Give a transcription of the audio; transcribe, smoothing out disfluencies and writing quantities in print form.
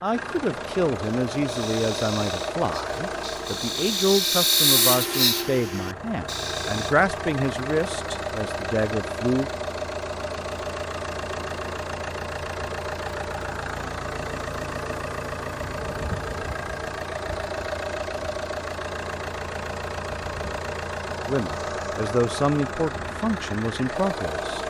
I could have killed him as easily as I might have fly, but the age-old custom of Barsoom stayed my hand, and grasping his wrist as the dagger flew, as though some important function was in progress.